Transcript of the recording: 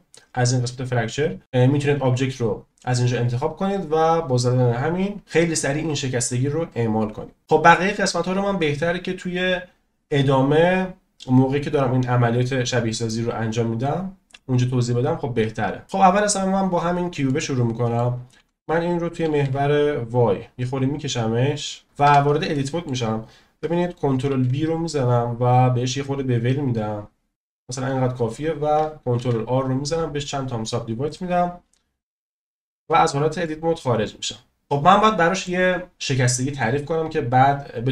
از این قسمت فرکچر میتونید آبجکت رو از اینجا انتخاب کنید و با زدن همین خیلی سریع این شکستگی رو اعمال کنید. خب بقیه قسمت ها رو من بهتره که توی ادامه موقعی که دارم این عملیات شبیه سازی رو انجام میدم اونجا توضیح بدم، خب بهتره. خب اول از همه من با همین کیوب شروع میکنم. من این رو توی محور وای یه خورده میکشمش و وارد ادیت مود میشم. ببینید کنترل بی رو میزنم و بهش یه خورده بیول میدم، مثلا اینقدر کافیه، و کنترل آر رو میزنم بهش چند تا ساب دیوایت میدم و از حالت ادیت مود خارج میشم. خب من باید براش یه شکستگی تعریف کنم که بعد